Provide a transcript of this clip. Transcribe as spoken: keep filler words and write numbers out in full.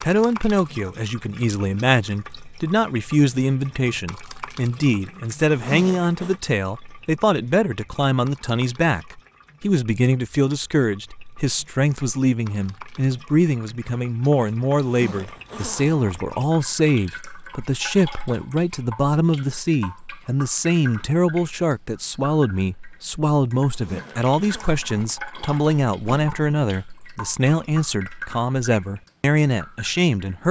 Peto and Pinocchio, as you can easily imagine, did not refuse the invitation. Indeed, instead of hanging on to the tail, they thought it better to climb on the tunny's back. He was beginning to feel discouraged. His strength was leaving him, and his breathing was becoming more and more labored. The sailors were all saved, but the ship went right to the bottom of the sea, and the same terrible shark that swallowed me swallowed most of it. At all these questions, tumbling out one after another, the snail answered calm as ever. Marionette, ashamed and hurt